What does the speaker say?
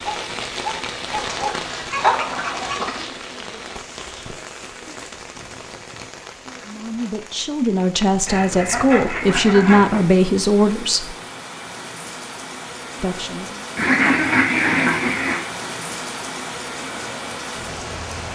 But children are chastised at school if she did not obey his orders. Perfectionism.